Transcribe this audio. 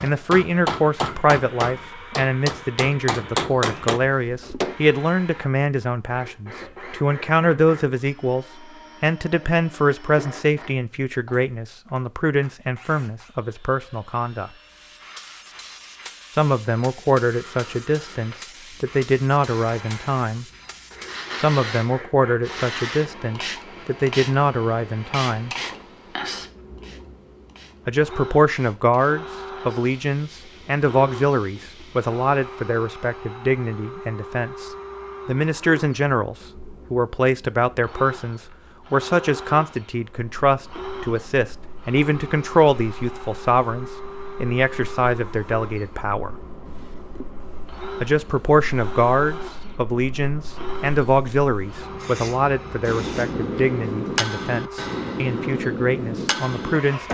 In the free intercourse of private life, and amidst the dangers of the court of Galerius, he had learned to command his own passions, to encounter those of his equals, and to depend for his present safety and future greatness on the prudence and firmness of his personal conduct. Some of them were quartered at such a distance that they did not arrive in time. Some of them were quartered at such a distance that they did not arrive in time. A just proportion of guards, of legions, and of auxiliaries was allotted for their respective dignity and defense. The ministers and generals, who were placed about their persons, were such as Constantine could trust to assist and even to control these youthful sovereigns in the exercise of their delegated power. A just proportion of guards, of legions, and of auxiliaries was allotted for their respective dignity and defense, and future greatness on the prudence